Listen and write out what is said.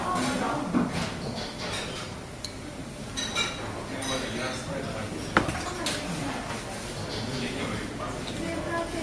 (no speech)